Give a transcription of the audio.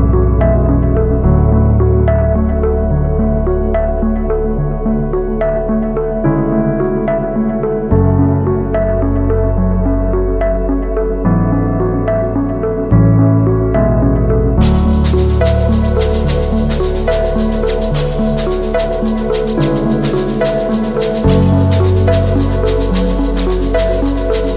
(no speech)